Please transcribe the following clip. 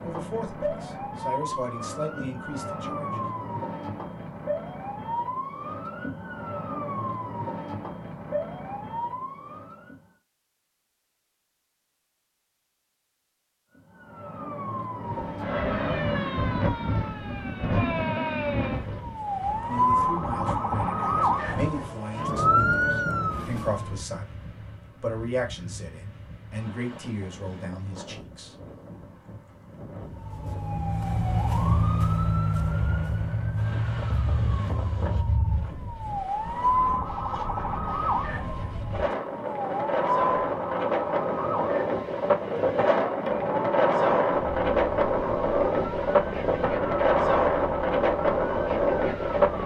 For the fourth pass, Cyrus Harding slightly increased the charge. Nearly 3 miles from Granite House, many flying to splinters, Pencroft was silent, but a reaction set in, and great tears rolled down his cheeks.